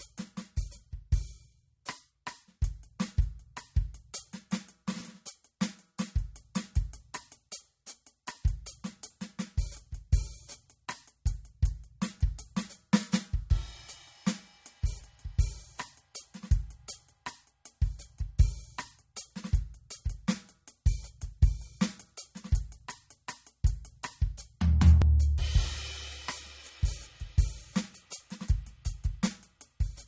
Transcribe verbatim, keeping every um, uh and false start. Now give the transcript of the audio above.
(no speech)